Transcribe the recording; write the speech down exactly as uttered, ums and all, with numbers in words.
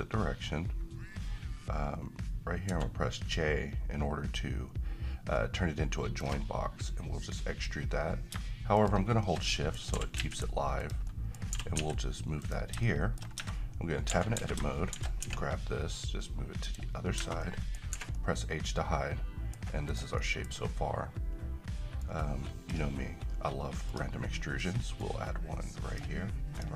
direction. Um, right here I'm going to press J in order to uh, turn it into a join box, and we'll just extrude that. However, I'm going to hold shift so it keeps it live, and we'll just move that here. I'm going to tab into edit mode, grab this, just move it to the other side, press H to hide, and this is our shape so far. Um, you know me, I love random extrusions. We'll add one right here and